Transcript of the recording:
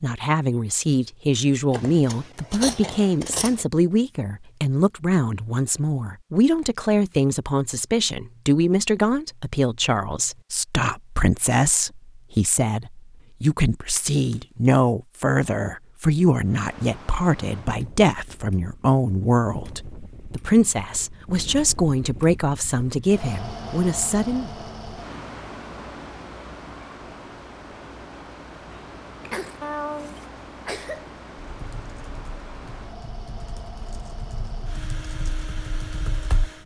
Not having received his usual meal, the bird became sensibly weaker and looked round once more. "We don't declare things upon suspicion, do we, Mr. Gaunt?" appealed Charles. "Stop, Princess," he said. "You can proceed no further, for you are not yet parted by death from your own world." The princess was just going to break off some to give him when a sudden